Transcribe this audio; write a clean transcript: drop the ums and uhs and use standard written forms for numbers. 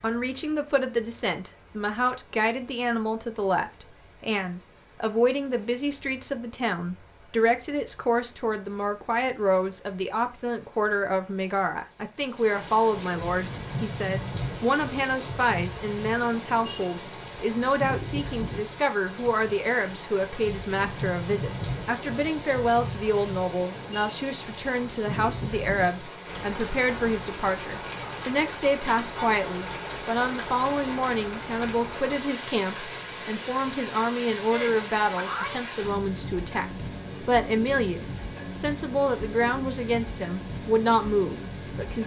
On reaching the foot of the descent, the mahout guided the animal to the left, and, avoiding the busy streets of the town, directed its course toward the more quiet roads of the opulent quarter of Megara. "I think we are followed, my lord," he said. "One of Hanna's spies in Manon's household is no doubt seeking to discover who are the Arabs who have paid his master a visit." After bidding farewell to the old noble, Malchus returned to the house of the Arab and prepared for his departure. The next day passed quietly, but on the following morning Hannibal quitted his camp and formed his army in order of battle to tempt the Romans to attack. But Emilius, sensible that the ground was against him, would not move, but continued